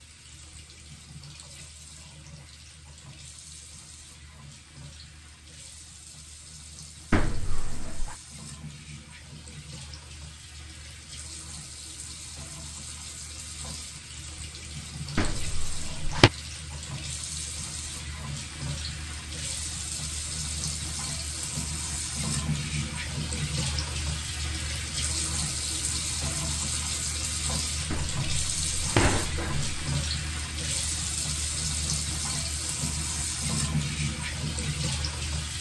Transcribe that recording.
(no speech)